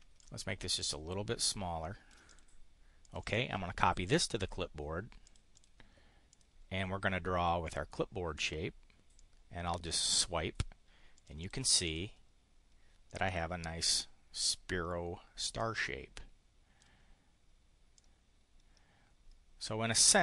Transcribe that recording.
Let's make this just a little bit smaller. Okay, I'm going to copy this to the clipboard, and we're going to draw with our clipboard shape, and I'll just swipe, and you can see that I have a nice Spiro star shape. So in a sense,